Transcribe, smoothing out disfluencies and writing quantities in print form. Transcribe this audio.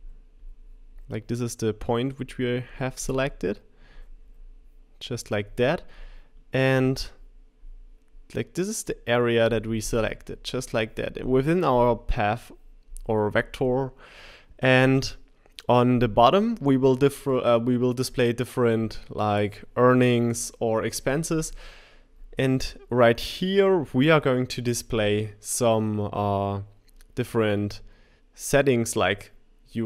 Like this is the point which we have selected, just like that. And like this is the area that we selected, just like that, within our path or vector. And on the bottom we will display different like earnings or expenses. And right here we are going to display some different settings, like you